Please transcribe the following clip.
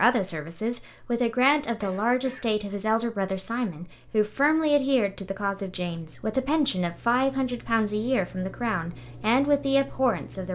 other services with a grant of the large estate of his elder brother Simon, who firmly adhered to the cause of James, with a pension of £500 a year from the crown, and with the abhorrence of the